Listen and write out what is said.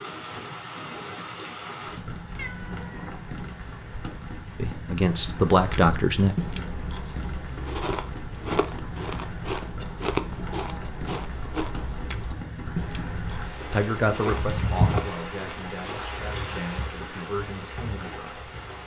Against the Black Doctor's neck. Tiger got the request off while jacking down the straddle channel for the conversion to 4-wheel drive.